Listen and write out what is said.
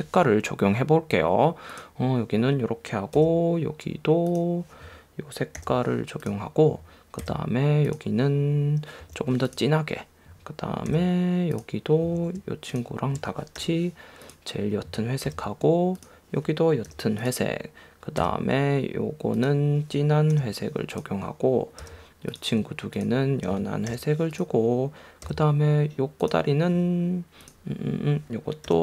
색깔을 적용해 볼게요. 여기는 이렇게 하고 여기도 이 색깔을 적용하고 그 다음에 여기는 조금 더 진하게, 그 다음에 여기도 이 친구랑 다 같이 제일 옅은 회색하고 여기도 옅은 회색, 그 다음에 요거는 진한 회색을 적용하고 이 친구 두 개는 연한 회색을 주고 그 다음에 요 꼬다리는 요것도